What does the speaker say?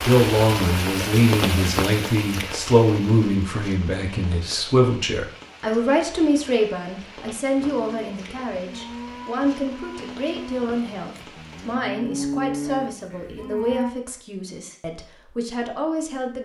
Bill Longman was leaning his lengthy, slowly moving frame back in his swivel chair. I will write to Miss Rayburn and send you over in the carriage. One can put a great deal on health. Mine is quite serviceable in the way of excuses, which had always held the